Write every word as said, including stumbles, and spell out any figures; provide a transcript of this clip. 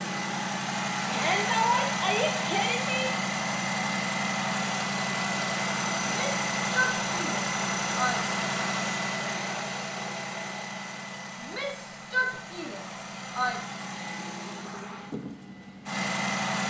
ten dollars? Are you kidding me? This sucks. Alright. Mister Penis. Alright.